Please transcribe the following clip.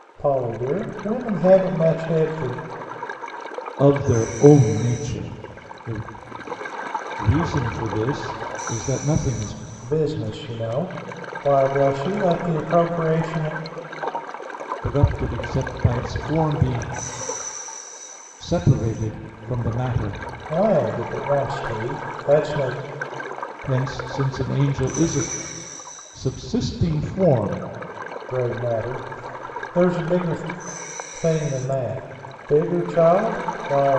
Paula dear, women haven't much had of their own nature. The reason for this is that nothing is business, you know. Why, well, she let the appropriation corrupted except by its form being separated from the matter. I am the Steve. That's no. Hence, since an angel is a subsisting form, great matter, there's a bigger thing than that. Bigger, child? Why,